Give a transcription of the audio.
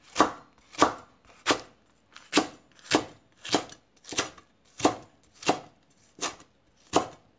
(no speech)